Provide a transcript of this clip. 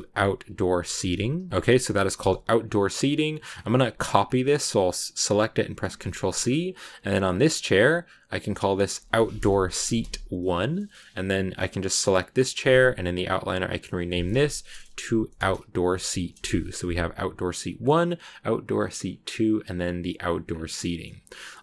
outdoor seating. Okay, so that is called outdoor seating. I'm going to copy this, so I'll select it and press Control-C, and then on this chair, I can call this outdoor seat 1, and then I can just select this chair, and in the outliner, I can rename this to outdoor seat 2. So we have outdoor seat 1, outdoor seat 2, and then the outdoor seating.